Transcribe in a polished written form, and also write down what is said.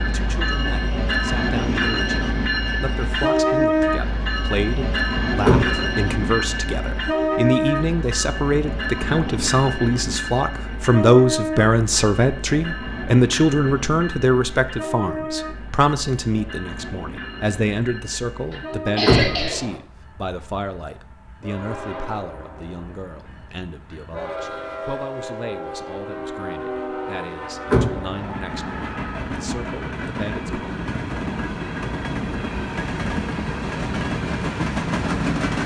Two children met, sat down near each other, let their flocks mingle together, played, laughed, and conversed together. In the evening, they separated the Count of Saint-Felice's flock from those of Baron Servetri, and the children returned to their respective farms, promising to meet the next morning. As they entered the circle, the bandits had perceived, by the firelight, the unearthly pallor of the young girl and of Diavolacci. 12 hours delay was all that was granted, that is, until 9 the next morning. The circle, the bandits